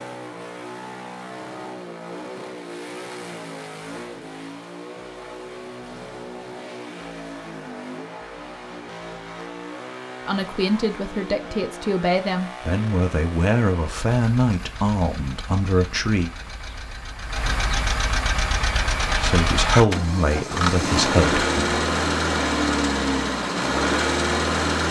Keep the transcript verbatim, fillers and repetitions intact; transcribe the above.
Unacquainted with her dictates to obey them. Then were they ware of a fair knight armed under a tree. So his helm lay under his head.